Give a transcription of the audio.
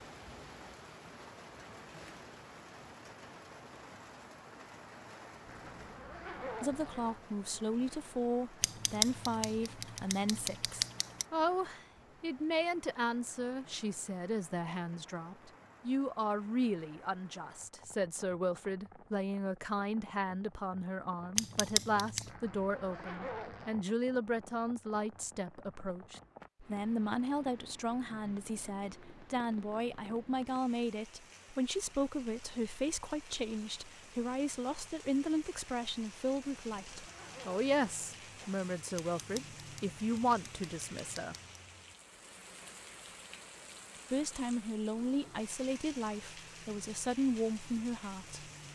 Of the clock moves slowly to 4, then 5, and then 6. Oh, it mayn't answer, she said as their hands dropped. You are really unjust, said Sir Wilfrid, laying a kind hand upon her arm. But at last the door opened, and Julie Le Breton's light step approached. Then the man held out a strong hand as he said, Dan, boy, I hope my gal made it. When she spoke of it, her face quite changed. Her eyes lost their indolent expression and filled with light. Oh yes, murmured Sir Wilfrid, if you want to dismiss her. First time in her lonely, isolated life, there was a sudden warmth in her heart.